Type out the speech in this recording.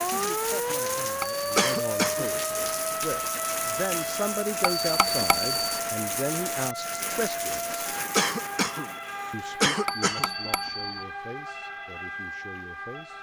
Then somebody goes outside, and then he asks questions. To speak, you must not show your face, but if you show your face,